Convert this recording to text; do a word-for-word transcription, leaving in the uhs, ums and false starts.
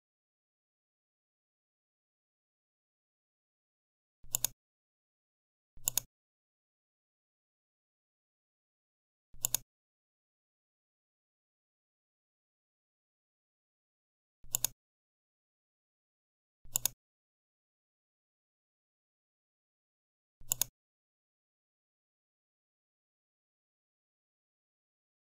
(no speech)